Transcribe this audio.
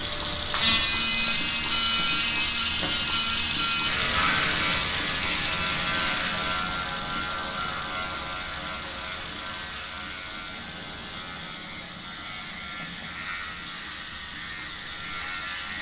(no speech)